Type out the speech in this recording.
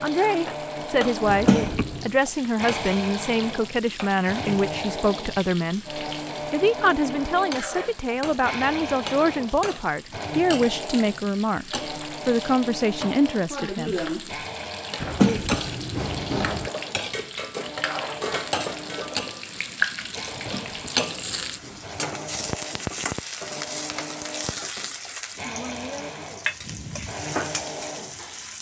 "André," said his wife, addressing her husband in the same coquettish manner in which she spoke to other men, "the Vicomte has been telling us such a tale about Mademoiselle George and Bonaparte." Pierre wished to make a remark, for the conversation interested him.